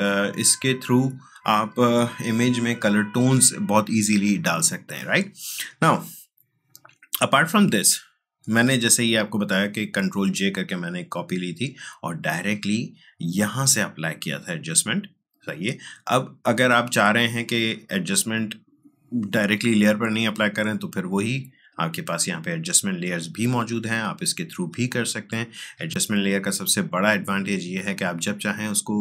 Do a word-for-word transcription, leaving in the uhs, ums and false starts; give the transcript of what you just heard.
इसके थ्रू आप इमेज में कलर टोन्स बहुत इजीली डाल सकते हैं, right. Now apart from this, मैंने जैसे ये आपको बताया कि कंट्रोल जे करके मैंने एक कॉपी ली थी और डायरेक्टली यहाँ से अप्लाई किया था एडजस्टमेंट, सही है। अब अगर आप चाह रहे हैं कि एडजस्टमेंट डायरेक्टली लेयर पर नहीं अप्लाई करें तो फिर वही आपके पास यहाँ पे एडजस्टमेंट लेयर्स भी मौजूद हैं, आप इसके थ्रू भी कर सकते हैं। एडजस्टमेंट लेयर का सबसे बड़ा एडवांटेज ये है कि आप जब चाहें उसको